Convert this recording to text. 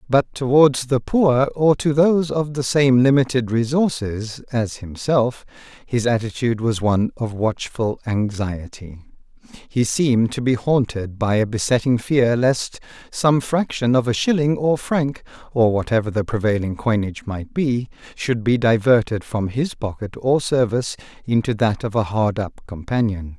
but towards the poor or to those of the same limited resources as himself, his attitude was one of watchful anxiety. He seemed to be haunted by a besetting fear lest some fraction of a shilling or franc, or whatever the prevailing coinage might be, should be diverted from his pocket or service into that of a hard-up companion.